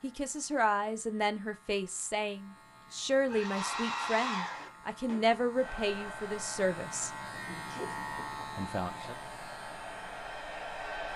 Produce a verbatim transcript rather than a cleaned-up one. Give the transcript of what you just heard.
He kisses her eyes and then her face, saying, "Surely, my sweet friend, I can never repay you for this service." And found